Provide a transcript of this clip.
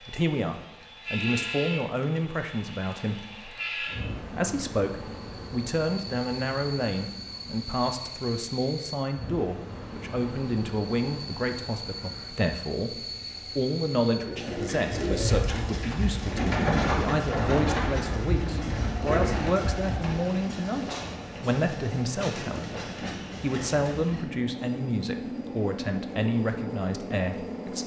But here we are, and you must form your own impressions about him. As he spoke, we turned down a narrow lane and passed through a small side door which opened into a wing of the great hospital. Therefore, all the knowledge which he possessed was such as would be useful to him. He either avoids the place for weeks, or else he works there from morning to night. When left to himself, however, he would seldom produce any music or attempt any recognised air